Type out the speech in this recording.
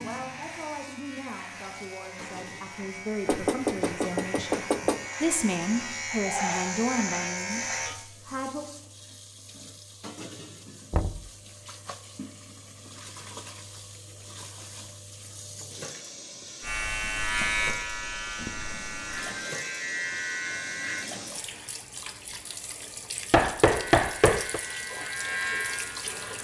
Well, that's all I can do now, Dr. Warren said after his very perfunctory examination. This man, Harrison Van Doren by name, had what...